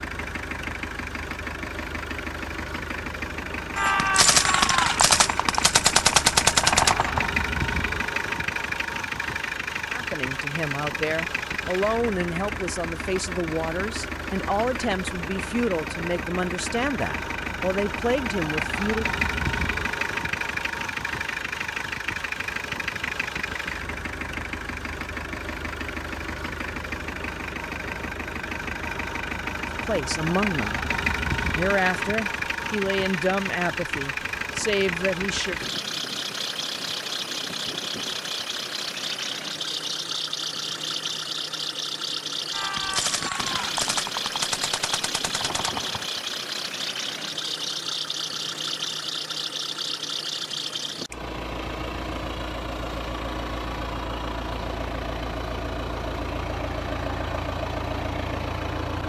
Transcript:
To him out there, alone and helpless on the face of the waters, and all attempts would be futile to make them understand that, while they plagued him with futile... place among them. Hereafter, he lay in dumb apathy, save that he should...